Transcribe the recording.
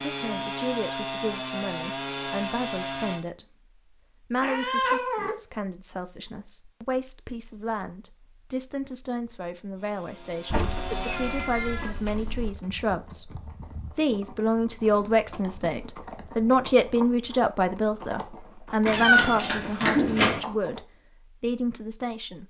This meant that Juliet was to give the money and Basil to spend it. Mallow was disgusted with this candid selfishness. A waste piece of land, distant a stone's throw from the railway station, but secluded by reason of many trees and shrubs. These, belonging to the old Rexton estate, had not yet been rooted up by the builder, and they ran apart through the heart of the Yorkshire wood leading to the station.